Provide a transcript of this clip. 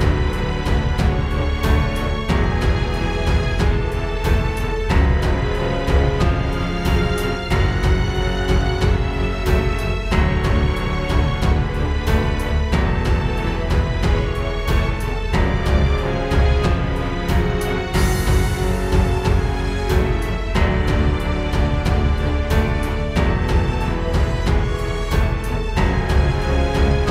(no speech)